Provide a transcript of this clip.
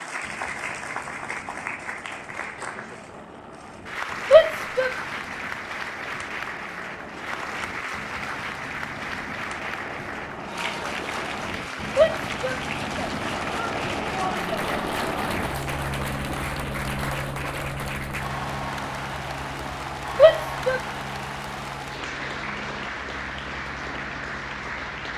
(no speech)